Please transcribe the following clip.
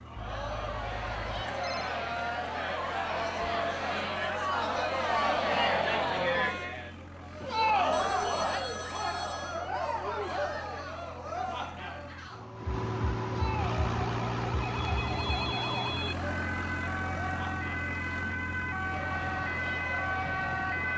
(no speech)